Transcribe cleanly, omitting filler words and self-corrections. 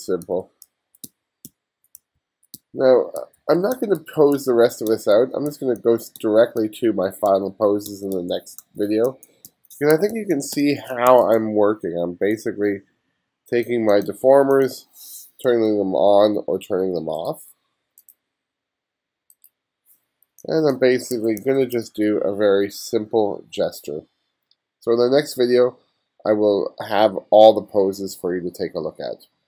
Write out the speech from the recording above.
simple. Now, I'm not going to pose the rest of this out. I'm just going to go directly to my final poses in the next video. Because I think you can see how I'm working. I'm basically taking my deformers, turning them on or turning them off. And I'm basically going to just do a very simple gesture. So in the next video, I will have all the poses for you to take a look at.